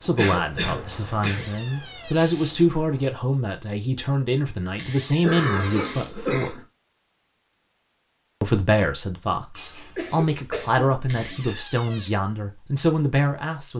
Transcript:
So the lad thought this a fine thing, but as it was too far to get home that day, he turned in for the night to the same inn where he had slept before. "Go for the bear," said the Fox. "I'll make a clatter up in that heap of stones yonder." And so when the bear asked